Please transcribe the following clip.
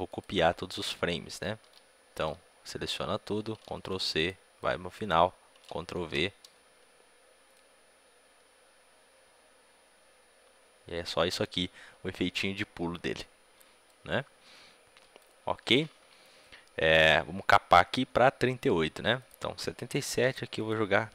vou copiar todos os frames, né? Então, seleciona tudo, Ctrl C, vai no final, Ctrl V. E é só isso aqui, o efeitinho de pulo dele, né? Ok? Vamos capar aqui para 38, né? Então, 77 aqui eu vou jogar